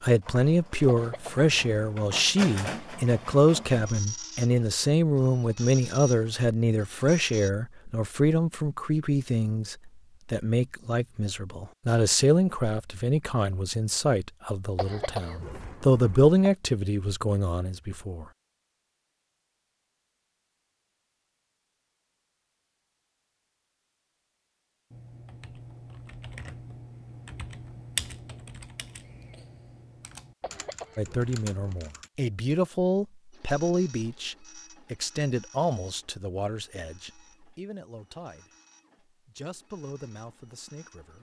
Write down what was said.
I had plenty of pure, fresh air while she, in a closed cabin and in the same room with many others, had neither fresh air nor freedom from creepy things that make life miserable. Not a sailing craft of any kind was in sight of the little town, though the building activity was going on as before. By 30 men or more. A beautiful, pebbly beach extended almost to the water's edge, even at low tide. Just below the mouth of the Snake River,